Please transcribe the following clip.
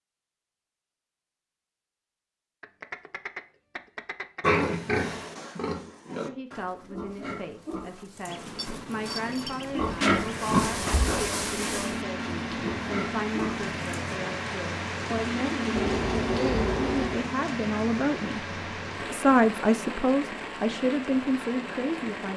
What he felt was in his face as he said, "My grandfather and I will fall our heads here in civilization and find my birthday for all two." It had been all about me. Besides, I suppose I should have been considered crazy if I